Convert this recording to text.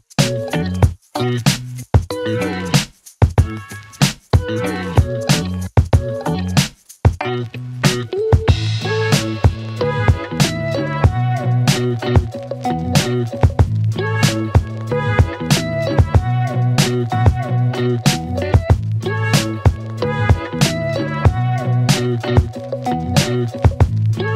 (no speech)